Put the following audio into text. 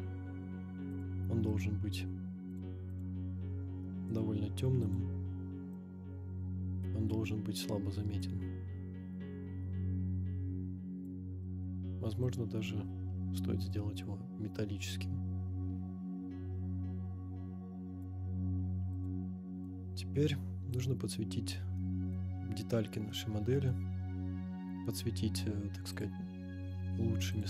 Он должен быть довольно темным. Он должен быть слабо заметен. Возможно, даже стоит сделать его металлическим. Теперь нужно подсветить детальки нашей модели, подсветить, так сказать, лучшими